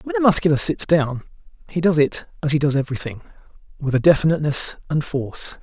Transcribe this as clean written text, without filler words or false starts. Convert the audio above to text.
When a muscular sits down, he does it as he does everything, with a definiteness and force.